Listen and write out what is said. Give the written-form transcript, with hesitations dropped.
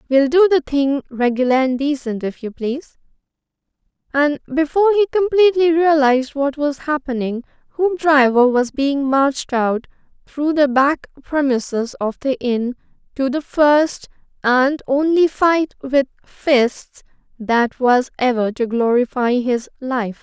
We'll do the thing regular and decent, if you please." And before he completely realized what was happening, Hoopdriver was being marched out through the back premises of the inn to the first and only fight with fists that was ever to glorify his life.